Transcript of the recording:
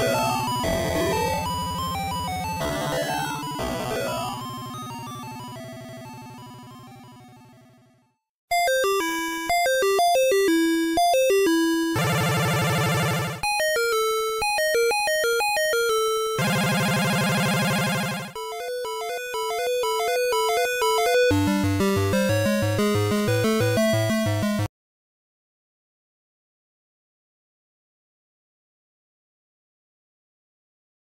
(no speech)